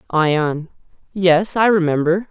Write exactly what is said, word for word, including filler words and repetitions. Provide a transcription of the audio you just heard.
Ion: Yes, I remember.